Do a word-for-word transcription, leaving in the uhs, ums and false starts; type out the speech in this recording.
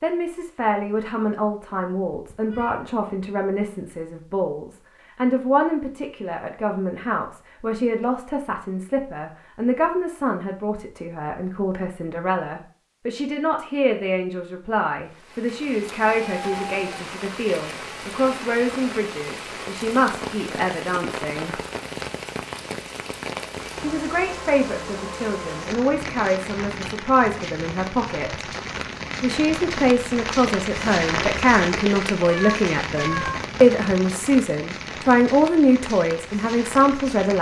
Then Missus Fairlie would hum an old-time waltz and branch off into reminiscences of balls, and of one in particular at Government House, where she had lost her satin slipper, and the governor's son had brought it to her and called her Cinderella. But she did not hear the angel's reply, for the shoes carried her through the gates into the field, across roads and bridges, and she must keep ever dancing. She was a great favourite with the children, and always carried some little surprise for them in her pocket. The shoes were placed in a closet at home, but Karen could not avoid looking at them. At home was Susan, trying all the new toys and having samples read aloud